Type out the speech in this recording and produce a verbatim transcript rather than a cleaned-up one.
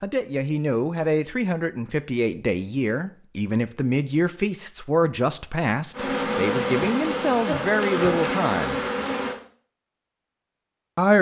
Aditya, he knew, had a three hundred fifty-eight day year. Even if the mid-year feasts were just past, they were giving themselves very little time.